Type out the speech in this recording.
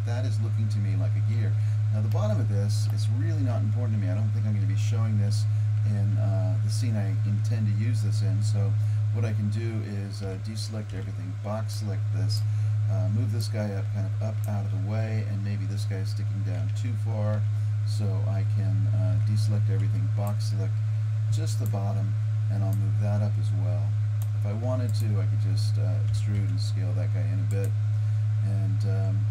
That is looking to me like a gear. Now the bottom of this is really not important to me. I don't think I'm going to be showing this in the scene I intend to use this in. So what I can do is deselect everything, box select this, move this guy up, kind of up out of the way, and maybe this guy is sticking down too far. So I can deselect everything, box select just the bottom, and I'll move that up as well. If I wanted to, I could just extrude and scale that guy in a bit. And